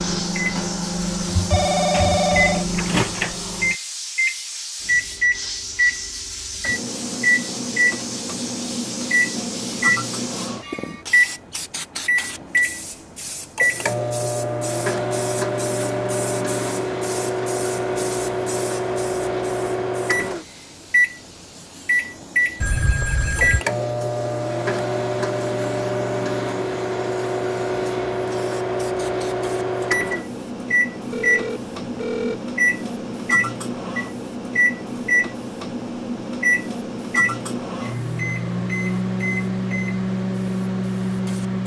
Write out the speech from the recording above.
(no speech)